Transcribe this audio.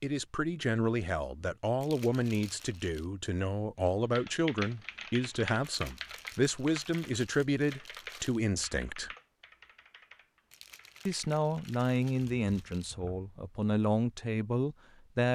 It is pretty generally held that all a woman needs to do to know all about children is to have some. This wisdom is attributed to instinct. He is now lying in the entrance hall upon a long table